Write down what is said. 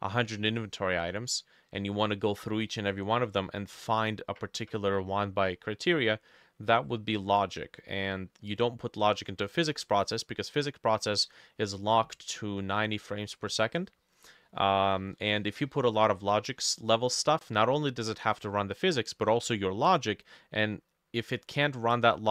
100 inventory items and you want to go through each and every one of them and find a particular one by criteria, that would be logic. And you don't put logic into a physics process because physics process is locked to 90 frames per second. And if you put a lot of logic level stuff, not only does it have to run the physics, but also your logic. And if it can't run that